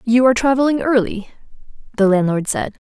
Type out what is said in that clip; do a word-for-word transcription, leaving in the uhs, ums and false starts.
You are traveling early, the landlord said.